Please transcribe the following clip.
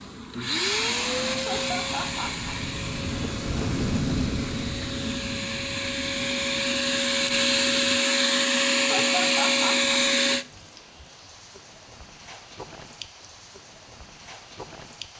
(no speech)